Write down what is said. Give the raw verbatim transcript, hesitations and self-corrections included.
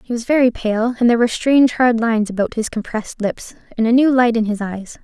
He was very pale, and there were strange hard lines about his compressed lips, and a new light in his eyes.